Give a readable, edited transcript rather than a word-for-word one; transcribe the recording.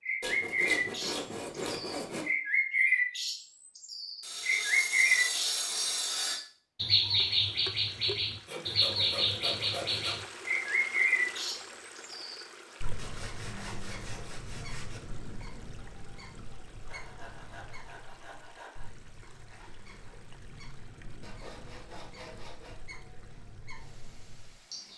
(no speech)